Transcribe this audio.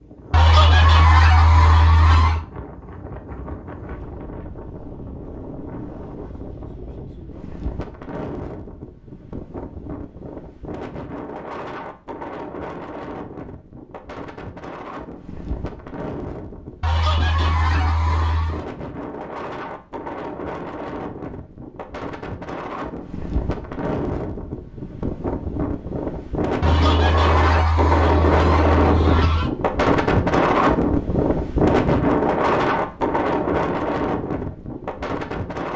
(no speech)